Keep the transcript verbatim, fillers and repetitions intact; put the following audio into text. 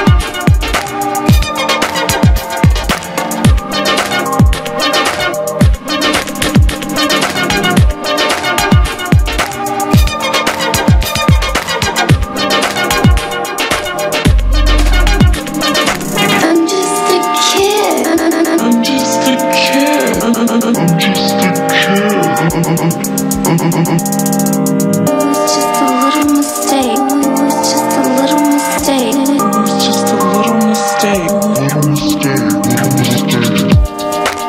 (no speech)